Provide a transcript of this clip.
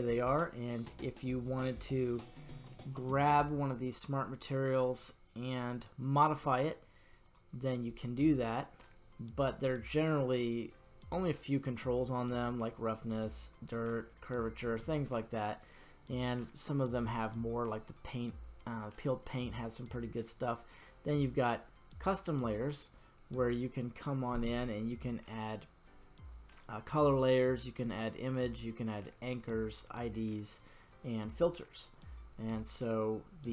they are. And if you wanted to grab one of these smart materials and modify it, then you can do that. But they're generally only a few controls on them, like roughness, dirt, curvature, things like that. And some of them have more, like the paint, peeled paint has some pretty good stuff. Then you've got custom layers, where you can come on in and you can add color layers, you can add image, you can add anchors, IDs, and filters. And so